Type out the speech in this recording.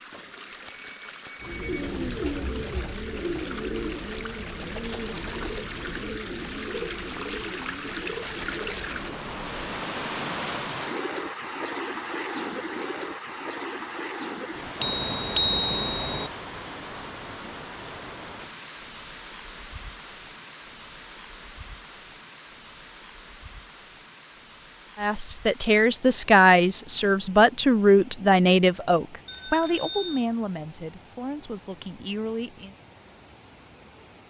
That tears the skies serves but to root thy native oak. While the old man lamented, Florence was looking eagerly in